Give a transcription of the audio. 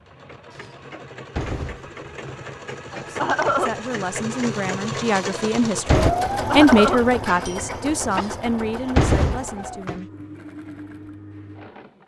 Set her lessons in grammar, geography, and history, and made her write copies, do songs, and read and recite lessons to him.